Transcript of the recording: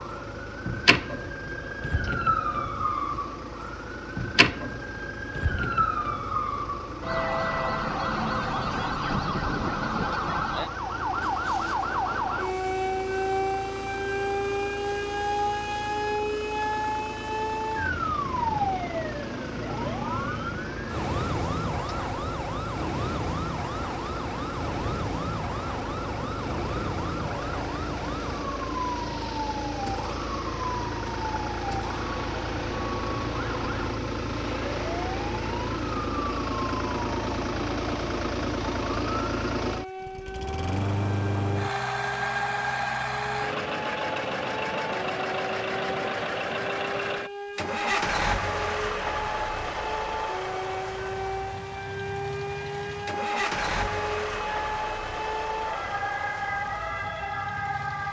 (no speech)